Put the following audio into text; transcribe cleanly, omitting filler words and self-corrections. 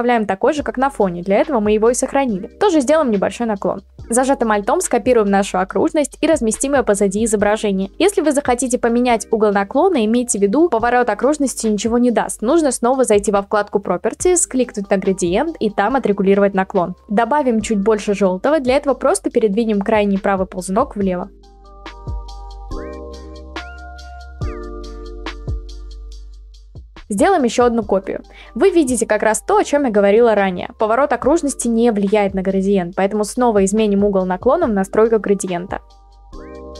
оставляем такой же, как на фоне, для этого мы его и сохранили. Тоже сделаем небольшой наклон. Зажатым альтом скопируем нашу окружность и разместим ее позади изображения. Если вы захотите поменять угол наклона, имейте в виду, поворот окружности ничего не даст. Нужно снова зайти во вкладку Properties, кликнуть на градиент и там отрегулировать наклон. Добавим чуть больше желтого, для этого просто передвинем крайний правый ползунок влево. Сделаем еще одну копию. Вы видите как раз то, о чем я говорила ранее. Поворот окружности не влияет на градиент, поэтому снова изменим угол наклона в настройках градиента.